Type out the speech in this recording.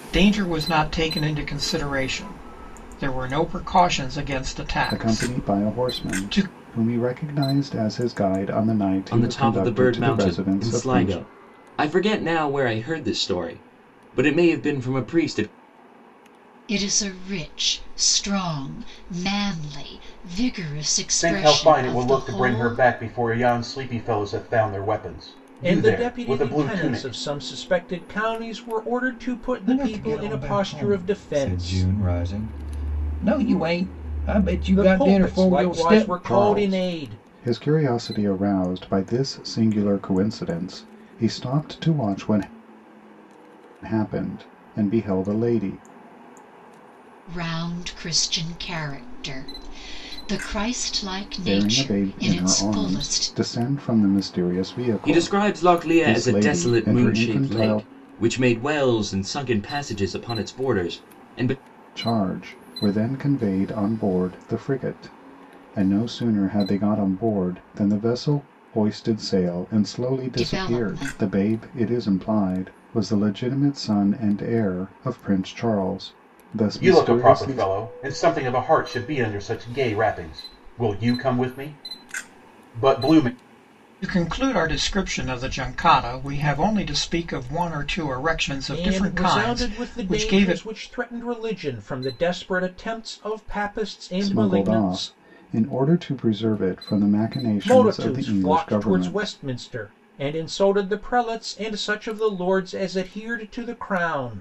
Danger was not taken into consideration. There were no precautions against attacks. Accompanied by a horseman, whom he recognized as his guide on the night he was conducted to the residence in Sligo. I forget now where I heard this story, but it may have been from a priest at... It is a rich, strong, manly, vigorous expression. Think how fine it will look to bring her back before yon sleepy fellows have found their weapons. And the deputy lieutenants of some suspected counties were ordered to put the people in a posture of defense. Said June, rising. No, you ain't. I bet you got dinner for your step. Were called in aid. His curiosity aroused by this singular coincidence, he stopped to watch what happened, and beheld a lady. Round Christian character, the Christ-like nature in its fullest, descend from the mysterious vehicle. He describes Loch Lea as a desolate moon-shaped lake, which made wells and sunken passages upon its borders, and charge were then conveyed on board the frigate, and no sooner had they got on board than the vessel hoisted sail and slowly disappeared. The babe, it is implied, was the legitimate son and heir of Prince Charles. Thus you look a proper fellow, and something of a heart should be under such gay wrappings. Will you come with me? But Blooming... To conclude our description of the Jangada, we have only to speak of one or two erections of different kinds, which gave it... which threatened religion from the desperate attempts of papists and malignants. In order to preserve it from the machinations of the English government. Towards Westminster, and insulted the prelates and such of the lords as adhered to the crown.